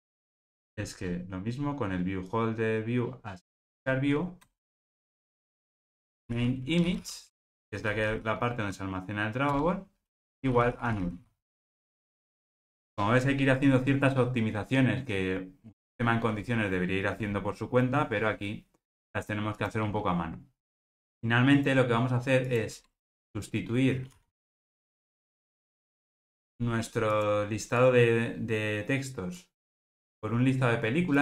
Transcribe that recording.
es que lo mismo con el view, hold the view as view, main image, que es la parte donde se almacena el drawable, igual a null. Como ves, hay que ir haciendo ciertas optimizaciones que un sistema en condiciones debería ir haciendo por su cuenta, pero aquí las tenemos que hacer un poco a mano. Finalmente, lo que vamos a hacer es sustituir nuestro listado de textos por un listado de películas.